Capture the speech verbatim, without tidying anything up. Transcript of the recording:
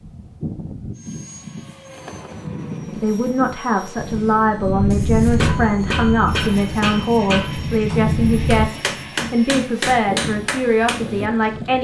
They would not have such a libel on their generous friend hung up in their town hall, readdressing his guest, and be prepared for a curiosity unlike any